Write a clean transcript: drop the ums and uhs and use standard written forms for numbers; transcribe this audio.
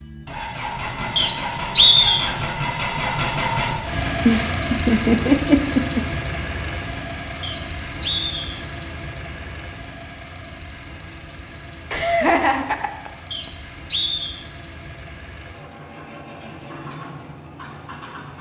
(no speech)